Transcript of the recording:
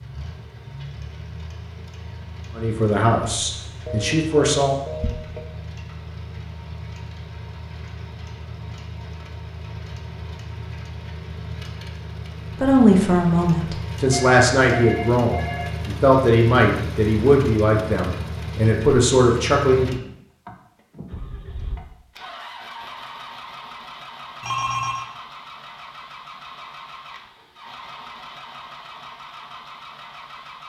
Money for the house. And she foresaw. But only for a moment. Since last night he had grown and felt that he would be like them, and had put a sort of chuckling.